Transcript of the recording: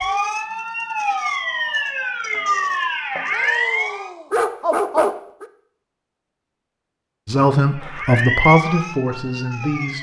Zelvin of the positive forces in these